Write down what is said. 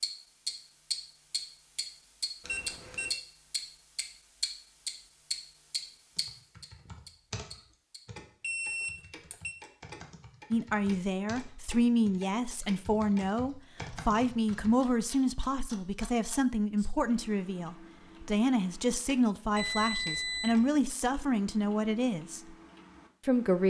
Are you there? 3 mean yes and 4 no. 5 mean come over as soon as possible because I have something important to reveal. Diana has just signaled 5 flashes and I'm really suffering to know what it is. From Garee.